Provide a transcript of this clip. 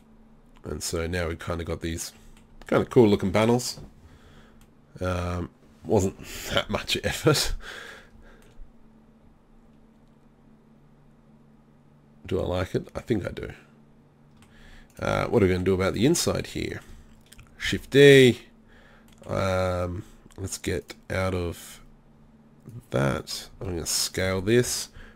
And so now we've kind of got these kind of cool looking panels. Wasn't that much effort. Do I like it? I think I do. What are we going to do about the inside here? Shift D. Let's get out of that. I'm going to scale this.